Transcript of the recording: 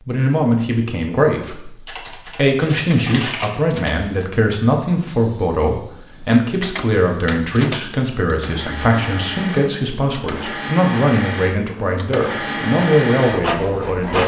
but in a moment he became grave. A conscientious, upright man that cares nothing for Bodo and keeps clear of their intrigues, conspiracies and factions soon gets his passport. Not running a great enterprise there. Not a railway board auditor